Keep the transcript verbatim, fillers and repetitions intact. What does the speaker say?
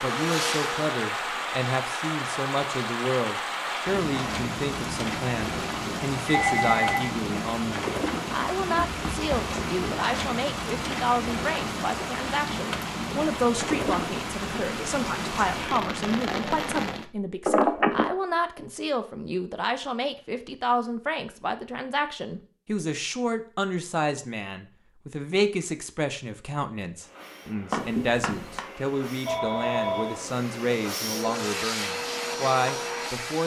But you are so clever, and have seen so much of the world. Surely you can think of some plan. And he fixed his eyes eagerly on me. I will not conceal to you that I shall make fifty thousand francs by the transaction. One of those street blockades have occurred that sometimes pile commerce and movement quite suddenly in the big city. I will not conceal from you that I shall make fifty thousand francs by the transaction. He was a short, undersized man, with a vacuous expression of countenance, and deserts, till we reached the land where the sun's rays no longer burn. Why, before